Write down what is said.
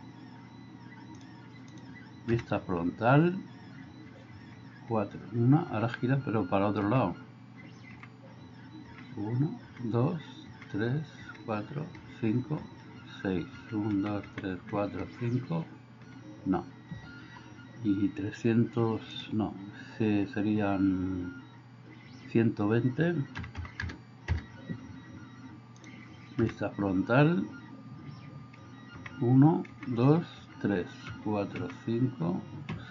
Vista frontal. 4. Ahora gira pero para otro lado. 1, 2, 3, 4, 5, 6. 1, 2, 3, 4, 5. No. Y 300, no. Serían 120. Vista frontal. 1, 2, 3, 4, 5,